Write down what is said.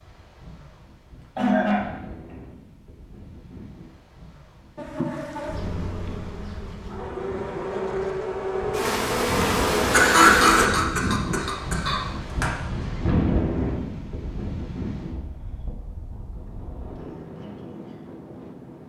(no speech)